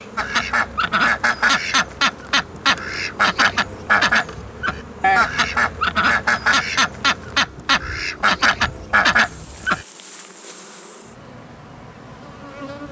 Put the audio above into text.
(no speech)